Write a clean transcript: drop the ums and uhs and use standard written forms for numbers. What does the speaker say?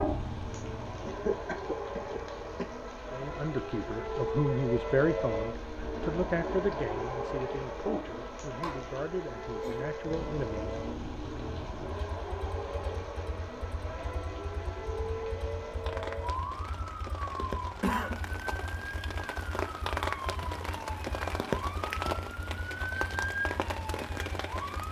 underkeeper, of whom he was very fond, to look after the game and see if any poachers, whom he regarded as his natural enemies,